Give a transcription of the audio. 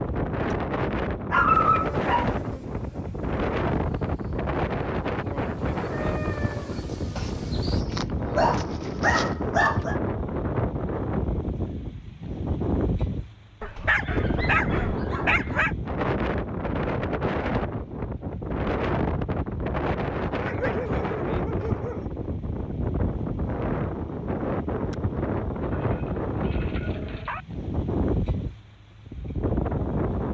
(no speech)